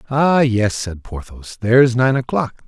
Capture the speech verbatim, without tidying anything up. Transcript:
"Ah, yes," said Porthos, "there's nine o'clock.